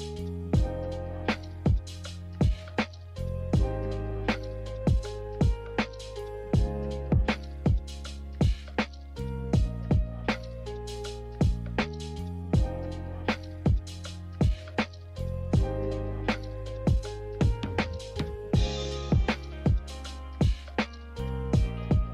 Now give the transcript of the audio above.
(no speech)